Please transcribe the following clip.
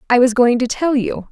I was going to tell you.